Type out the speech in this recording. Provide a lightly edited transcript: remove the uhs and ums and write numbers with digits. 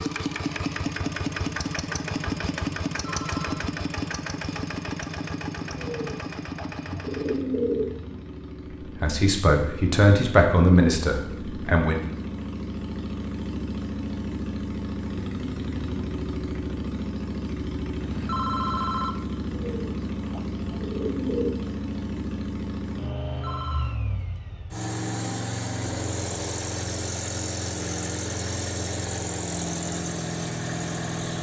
As he spoke, he turned his back on the minister and went.